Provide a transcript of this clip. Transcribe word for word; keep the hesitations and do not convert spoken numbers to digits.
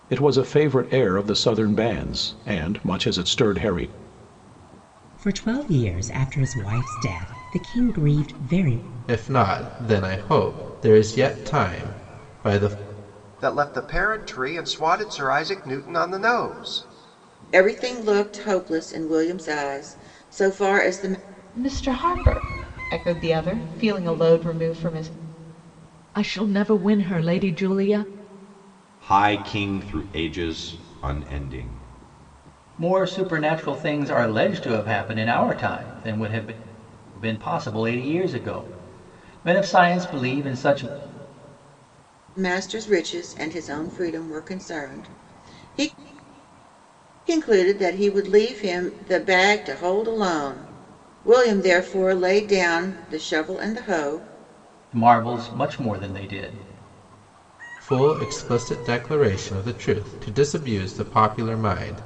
It was a favorite air of the Southern bands, and, much as it stirred Harry. For twelve years after his wife's death, the king grieved very. If not, then I hope there is yet time, by the that left the parent tree and swatted Sir Isaac Newton on the nose. Everything looked hopeless in William's eyes, so far as the... Mister Harper, echoed the other, feeling a load removed from his... I shall never win her, Lady Julia. High King through ages unending. More supernatural things are alleged to have happened in our time than would have been, been possible eighty years ago. Men of science believe in such... Master's riches and his own freedom were concerned. He concluded that he would leave him the bag to hold alone. William therefore laid down the shovel and the hoe. Marvels much more than they did. Full explicit declaration of the truth to disabuse the popular mind